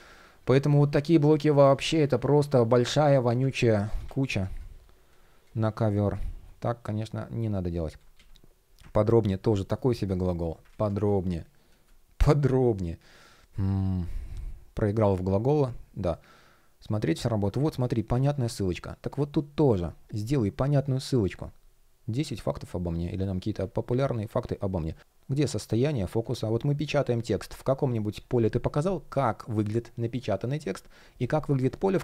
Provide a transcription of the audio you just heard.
Поэтому вот такие блоки вообще это просто большая вонючая куча на ковер. Так, конечно, не надо делать. Подробнее тоже такой себе глагол. Подробнее. Подробнее. Проиграл в глаголы. Да. Смотреть все работу. Вот смотри, понятная ссылочка. Так вот тут тоже. Сделай понятную ссылочку. 10 фактов обо мне. Или нам какие-то популярные факты обо мне. Где состояние фокуса? Вот мы печатаем текст. В каком-нибудь поле ты показал, как выглядит напечатанный текст и как выглядит поле,